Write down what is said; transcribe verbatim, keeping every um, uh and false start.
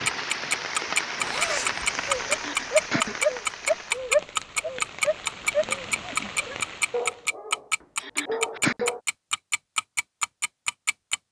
(no speech)